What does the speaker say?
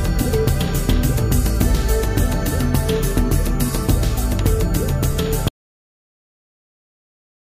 (no speech)